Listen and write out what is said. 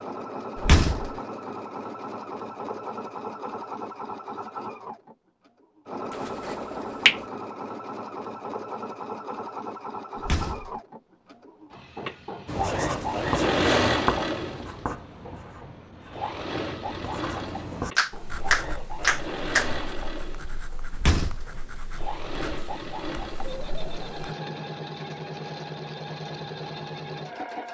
(no speech)